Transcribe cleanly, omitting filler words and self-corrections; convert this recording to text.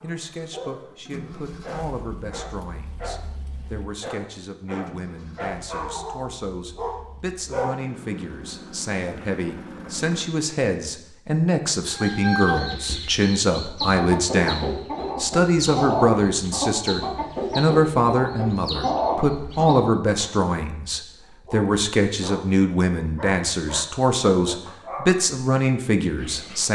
In her sketchbook, she had put all of her best drawings. There were sketches of nude women, dancers, torsos, bits of running figures, sad, heavy, sensuous heads, and necks of sleeping girls, chins up, eyelids down. Studies of her brothers and sister, and of her father and mother, put all of her best drawings. There were sketches of nude women, dancers, torsos, bits of running figures,